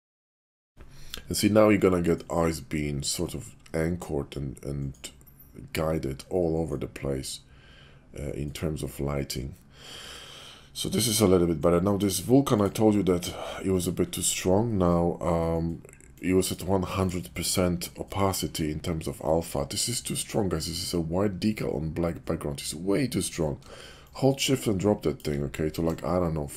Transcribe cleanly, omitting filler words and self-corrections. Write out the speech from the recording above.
And see, now you're gonna get eyes being sort of anchored and guided all over the place in terms of lighting. So this is a little bit better. Now this Vulkan, I told you that it was a bit too strong. Now it was at 100% opacity in terms of alpha. This is too strong, guys. This is a white decal on black background. It's way too strong. Hold shift and drop that thing, okay, to like, I don't know,